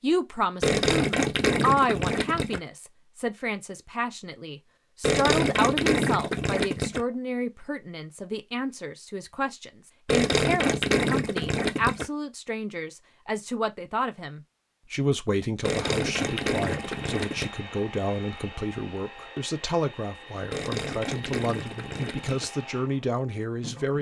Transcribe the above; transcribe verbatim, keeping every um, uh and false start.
You promised me. I want happiness, said Francis passionately, startled out of himself by the extraordinary pertinence of the answers to his questions, and careless in the company of absolute strangers as to what they thought of him. She was waiting till the house should be quiet, so that she could go down and complete her work. There's a telegraph wire from Tretton to London, and because the journey down here is very